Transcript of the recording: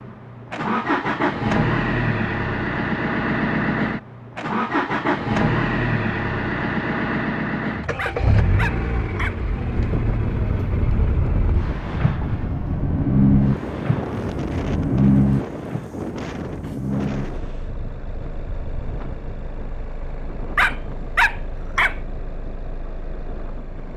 (no speech)